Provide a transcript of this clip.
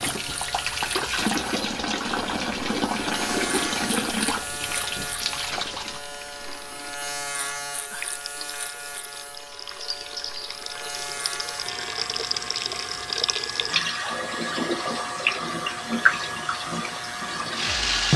(no speech)